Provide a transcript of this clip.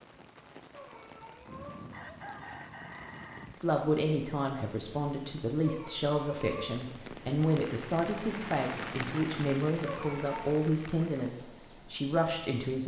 Love would any time have responded to the least show of affection, and when at the sight of his face, into which memory had called up all his tenderness, she rushed into his